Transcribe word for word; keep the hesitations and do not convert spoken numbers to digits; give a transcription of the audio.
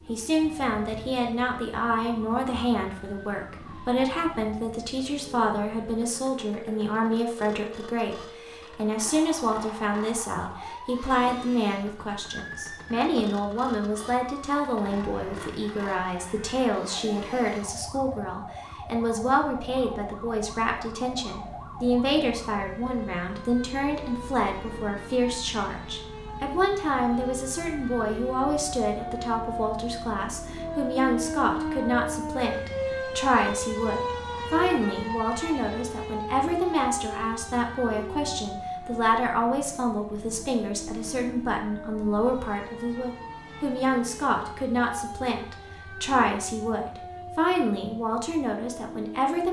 He soon found that he had not the eye nor the hand for the work. But it happened that the teacher's father had been a soldier in the army of Frederick the Great, and as soon as Walter found this out, he plied the man with questions. Many an old woman was led to tell the lame boy with the eager eyes the tales she had heard as a schoolgirl, and was well repaid by the boy's rapt attention. The invaders fired one round, then turned and fled before a fierce charge. At one time there was a certain boy who always stood at the top of Walter's class, whom young Scott could not supplant, try as he would. Finally, Walter noticed that whenever the master asked that boy a question, the latter always fumbled with his fingers at a certain button on the lower part of his whip, whom young Scott could not supplant, try as he would. Finally, Walter noticed that whenever the